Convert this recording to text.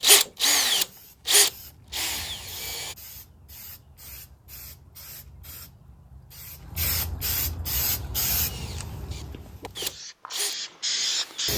(no speech)